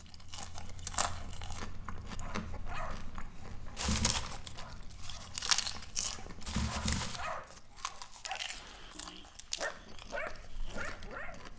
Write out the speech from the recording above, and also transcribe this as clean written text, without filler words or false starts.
(no speech)